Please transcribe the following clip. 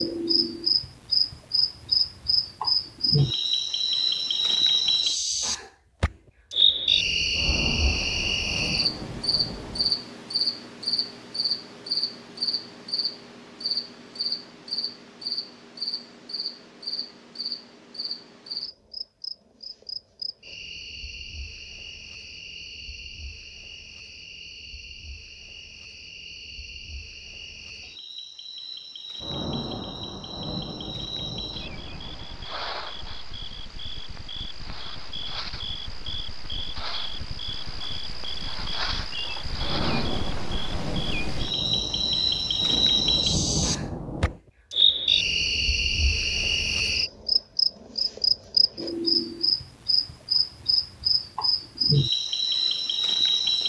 (no speech)